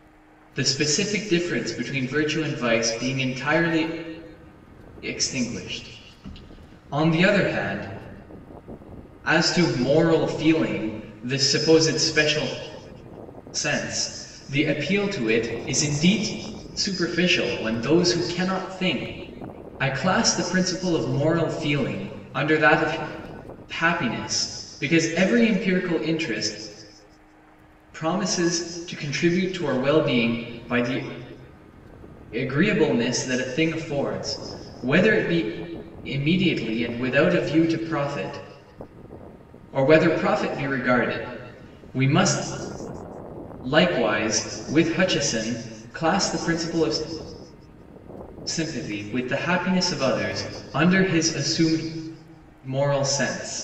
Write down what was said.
The specific difference between virtue and vice being entirely extinguished. On the other hand, as to moral feeling, this supposed special sense, the appeal to it is indeed superficial when those who cannot think. I class the principle of moral feeling under that of happiness, because every empirical interest promises to contribute to our well-being by the agreeableness that a thing affords, whether it be immediately and without a view to profit, or whether profit be regarded. We must likewise, with Hutcheson, class the principle of sympathy with the happiness of others under his assumed moral sense.